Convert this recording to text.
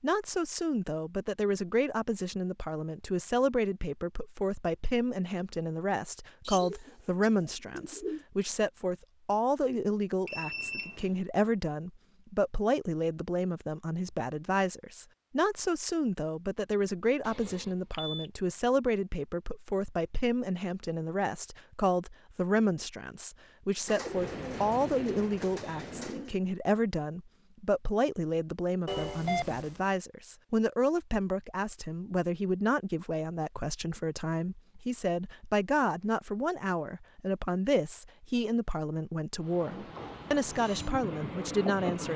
Not so soon, though, but that there was a great opposition in the Parliament to a celebrated paper put forth by Pym and Hampden and the rest, called the Remonstrance, which set forth all the illegal acts that the king had ever done, but politely laid the blame of them on his bad advisers. Not so soon, though, but that there was a great opposition in the Parliament to a celebrated paper put forth by Pym and Hampden and the rest, called the Remonstrance, which set forth all the illegal acts that the king had ever done, but politely laid the blame of them on his bad advisers. When the Earl of Pembroke asked him whether he would not give way on that question for a time, he said, "By God, not for 1 hour," and upon this he and the Parliament went to war. Then a Scottish Parliament, which did not answer